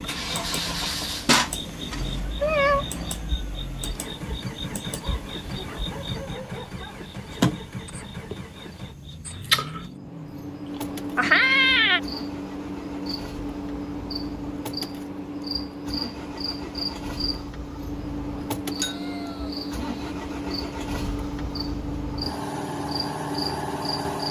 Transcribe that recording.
(no speech)